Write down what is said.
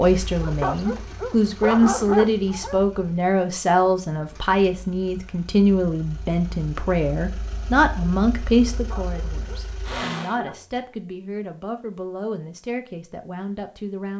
oyster le-Main, whose grim solidity spoke of narrow cells and of pious knees continually bent in prayer. Not a monk paced the corridors, and not a step could be heard above or below in the staircase that wound up through the round